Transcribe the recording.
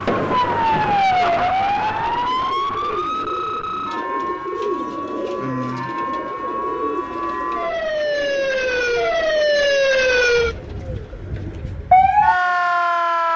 (no speech)